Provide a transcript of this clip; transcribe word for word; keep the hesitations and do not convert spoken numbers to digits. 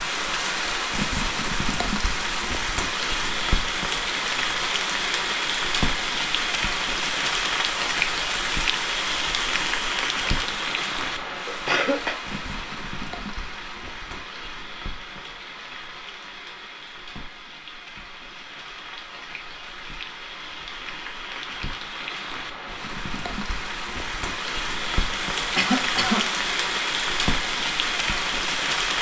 (no speech)